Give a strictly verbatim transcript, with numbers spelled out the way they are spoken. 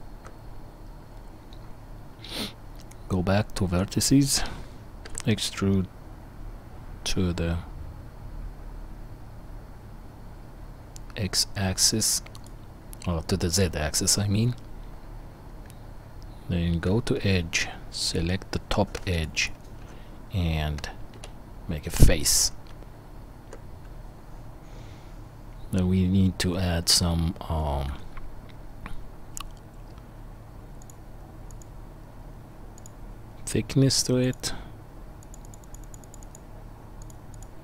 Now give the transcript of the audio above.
Go back to vertices, extrude to the x-axis, or to the z-axis I mean. Then go to edge, select the top edge and make a face. Now we need to add some um, thickness to it.